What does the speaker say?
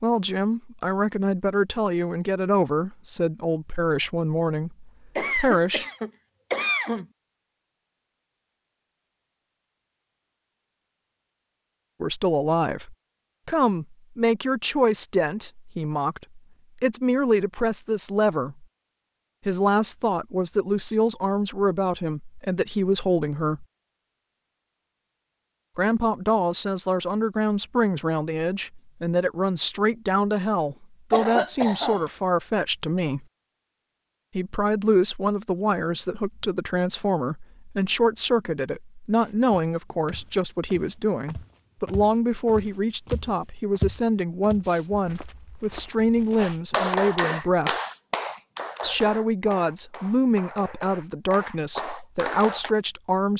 "Well, Jim, I reckon I'd better tell you and get it over," said old Parrish one morning. Parrish were still alive. "Come, make your choice, Dent," he mocked. "It's merely to press this lever." His last thought was that Lucille's arms were about him and that he was holding her. "Grandpop Dawes says there's underground springs round the edge, and that it runs straight down to hell, though that seems sort of far-fetched to me." He pried loose one of the wires that hooked to the transformer and short-circuited it, not knowing, of course, just what he was doing. But long before he reached the top, he was ascending one by one, with straining limbs and laboring breath. Shadowy gods looming up out of the darkness, their outstretched arms